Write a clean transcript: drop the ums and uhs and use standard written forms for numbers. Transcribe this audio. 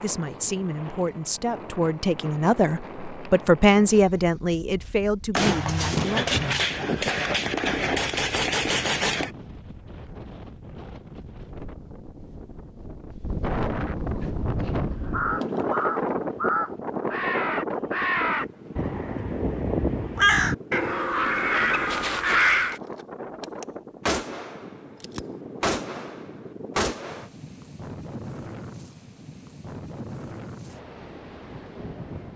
This might seem an important step toward taking another, but for Pansy, evidently, it failed to bleed in that direction.